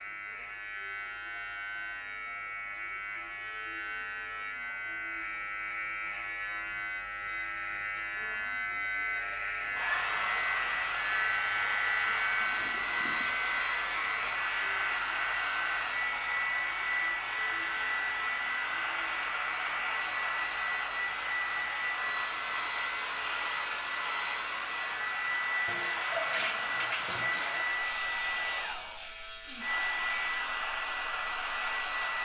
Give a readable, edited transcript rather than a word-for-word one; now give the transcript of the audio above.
(no speech)